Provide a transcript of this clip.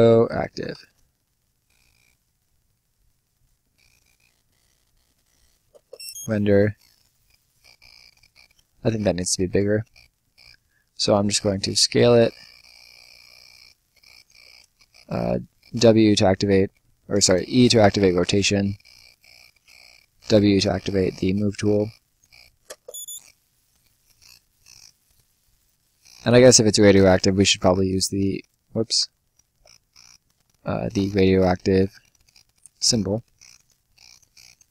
active. Render. I think that needs to be bigger. So I'm just going to scale it. W to activate, or sorry, E to activate rotation. W to activate the move tool. And I guess if it's radioactive, we should probably use the radioactive symbol.